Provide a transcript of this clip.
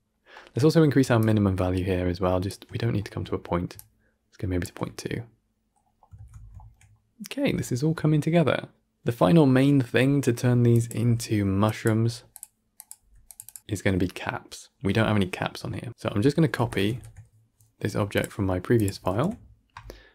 Let's also increase our minimum value here as well. We don't need to come to a point. Let's go maybe to 0.2. Okay, this is all coming together. The final main thing to turn these into mushrooms is going to be caps. We don't have any caps on here. So I'm just going to copy this object from my previous file.